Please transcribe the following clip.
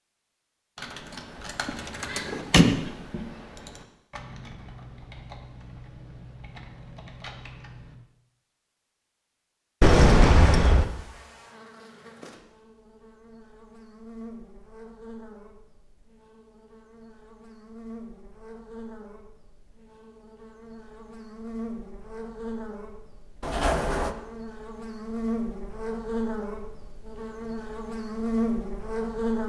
(no speech)